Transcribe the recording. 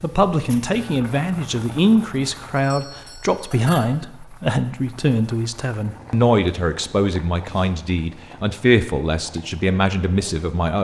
The publican, taking advantage of the increased crowd, dropped behind and returned to his tavern. Annoyed at her exposing my kind deed, and fearful lest it should be imagined a missive of my own,